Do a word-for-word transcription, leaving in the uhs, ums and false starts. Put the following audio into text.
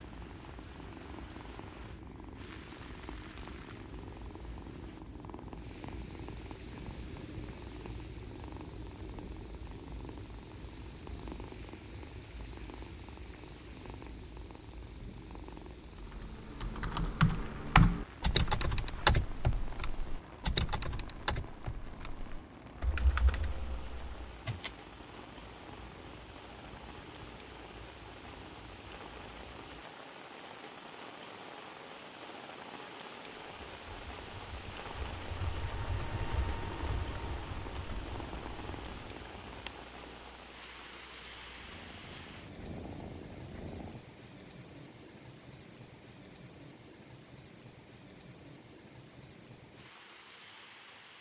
(no speech)